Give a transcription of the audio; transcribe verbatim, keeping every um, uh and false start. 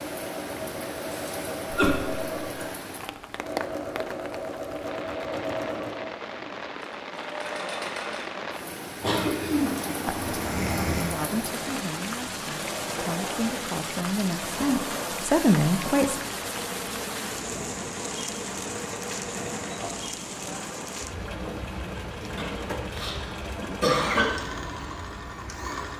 The next time. Suddenly, quite